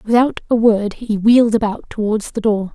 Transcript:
Without a word he wheeled about towards the door.